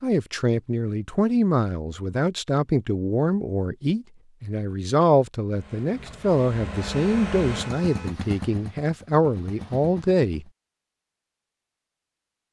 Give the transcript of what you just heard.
I have tramped nearly 20 miles without stopping to warm or eat, and I resolved to let the next fellow have the same dose I have been taking half-hourly all day.